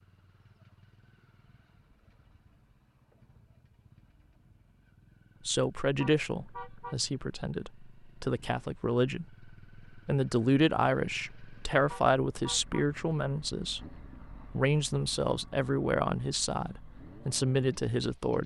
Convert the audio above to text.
So prejudicial, as he pretended, to the Catholic religion, and the deluded Irish, terrified with his spiritual menaces, ranged themselves everywhere on his side and submitted to his authority.